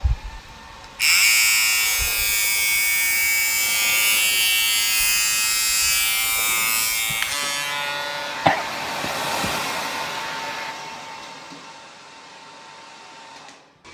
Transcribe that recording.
(no speech)